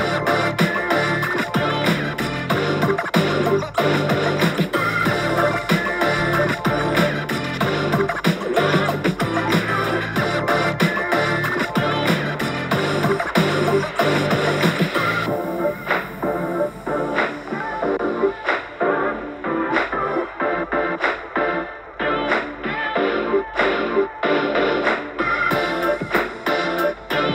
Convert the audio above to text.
(no speech)